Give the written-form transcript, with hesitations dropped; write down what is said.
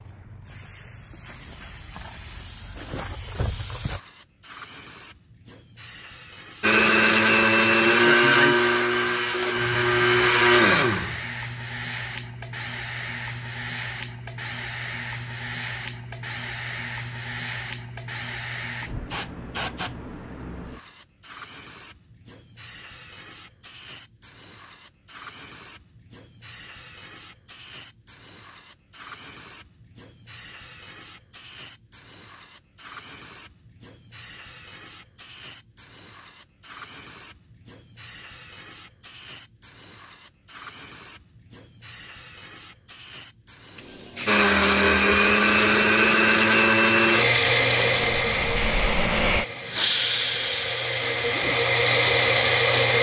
(no speech)